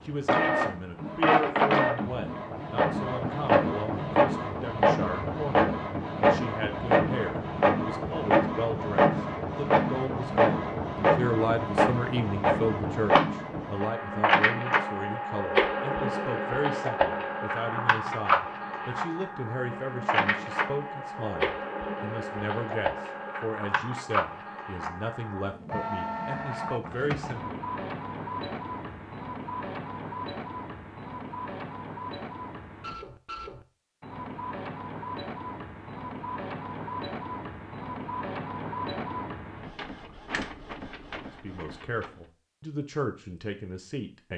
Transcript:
She was handsome in a queer, foreign way, not so uncommon along the coast of Devonshire and Cornwall, and she had good hair, and was always well dressed. The gold was gold. The clear light of the summer evening filled the church, a light without radiance or any color. Emily spoke very simply, without even a sigh, but she looked at Harry Feversham as she spoke and smiled. He must never guess, for as you said, he has nothing left but me. Emily spoke very simply. Be most careful. To the church and taken a seat.